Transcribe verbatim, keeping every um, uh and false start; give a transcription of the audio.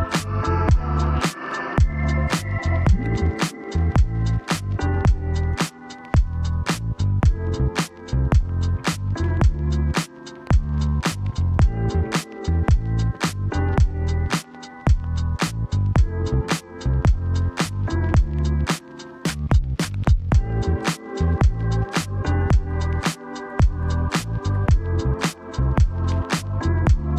(no speech)